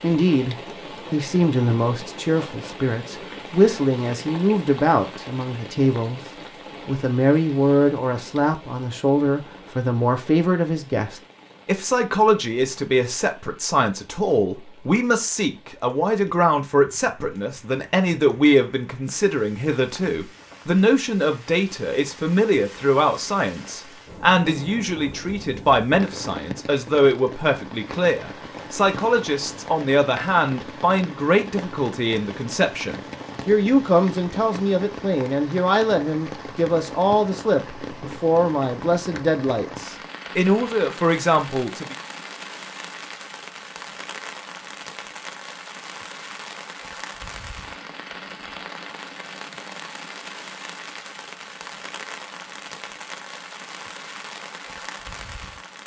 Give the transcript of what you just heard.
Indeed, he seemed in the most cheerful spirits, whistling as he moved about among the tables, with a merry word or a slap on the shoulder for the more favored of his guests. If psychology is to be a separate science at all, we must seek a wider ground for its separateness than any that we have been considering hitherto. The notion of data is familiar throughout science, and is usually treated by men of science as though it were perfectly clear. Psychologists, on the other hand, find great difficulty in the conception. Here you comes and tells me of it plain, and here I let him give us all the slip before my blessed deadlights. In order, for example,